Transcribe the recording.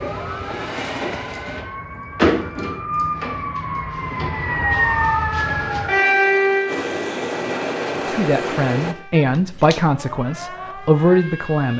that friend, and, by consequence, averted the calamity.